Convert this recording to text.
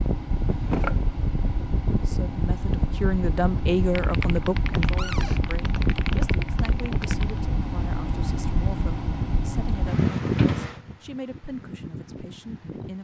Said the method of curing the dumb ager upon the book involves spraying. Mr. McSnagley proceeded to inquire after Sister Morpho. Setting it up on her breast, she made a pincushion of its patient in